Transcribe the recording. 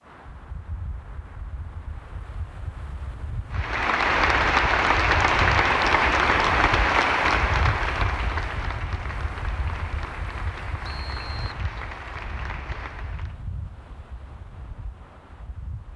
(no speech)